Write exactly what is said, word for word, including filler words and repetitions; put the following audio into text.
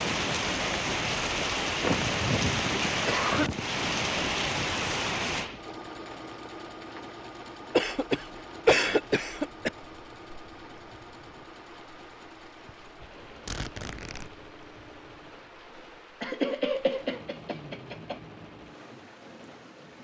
(no speech)